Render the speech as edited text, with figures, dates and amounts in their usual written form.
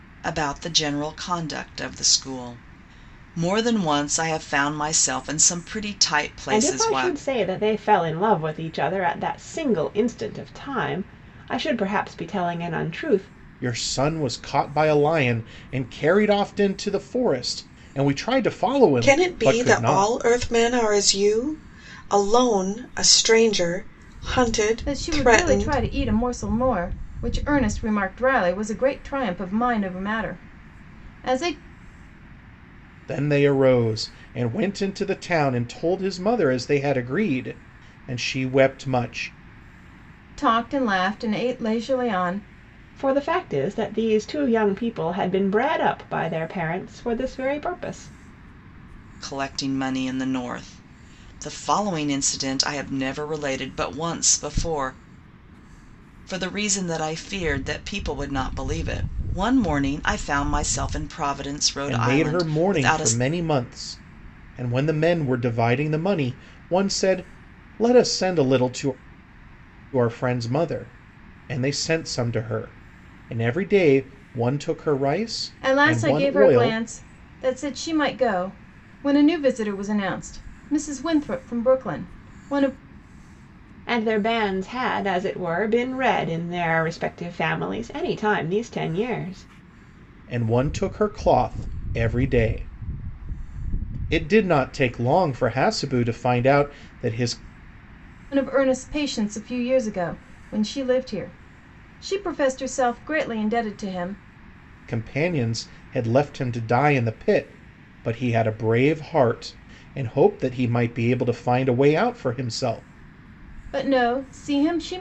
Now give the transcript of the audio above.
about the general conduct of the school. More than once I have found myself in some pretty tight places. And if I should say that they fell in love with each other at that single instant of time, I should perhaps be telling an untruth. Your son was caught by a lion and carried off into the forest, and we tried to follow him. Can it be that all Earthmen are as you? Alone, a stranger, hunted, that she would really try to eat a morsel more, which Ernest remarked dryly was a great triumph of mind over matter. Then they arose and went into the town and told his mother as they had agreed, and she wept much. Talked and laughed and ate leisurely on. For the fact is that these two young people had been bred up by their parents for this very purpose. Collecting money in the north. The following incident I have never related but once before, for the reason that I feared that people would not believe it. One morning I found myself in Providence, Rhode Island. And made her mourning for many months. And when the men were dividing the money, one said, "Let us send a little to our friend's mother." And they sent some to her. And every day one took her rice, At last I gave her a glance that said she might go, when a new visitor was announced, Mrs. Winthrop from Brooklyn, and their banns had, as it were, been read in their respective families any time these 10 years. And one took her cloth every day. It did not take long for Hassebu to find out that one of Ernest's patients a few years ago, when she lived here. She professed herself greatly indebted to him. Companions had left him to die in the pit, but he had a brave heart, and hoped that he might be able to find a way out for himself. But no, see him she